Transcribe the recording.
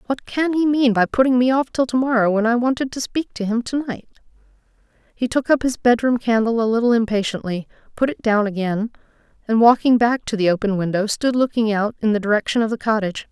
What can he mean by putting me off till tomorrow when I wanted to speak to him tonight? He took up his bedroom candle a little impatiently, put it down again, and walking back to the open window, stood looking out in the direction of the cottage.